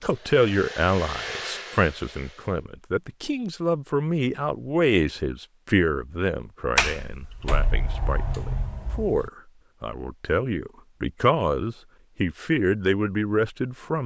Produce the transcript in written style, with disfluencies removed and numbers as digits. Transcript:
Go tell your allies, Francis and Clement, that the king's love for me outweighs his fear of them, cried Anne, laughing spitefully. For, I will tell you, because he feared they would be wrested from